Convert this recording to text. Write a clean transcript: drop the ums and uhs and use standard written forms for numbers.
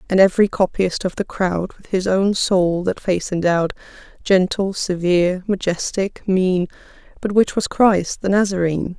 and every copyist of the crowd with his own soul that face endowed, gentle, severe, majestic, mean, but which was Christ the Nazarene.